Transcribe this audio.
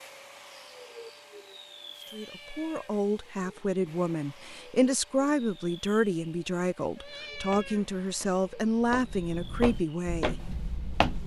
A poor old half-witted woman, indescribably dirty and bedraggled, talking to herself and laughing in a creepy way.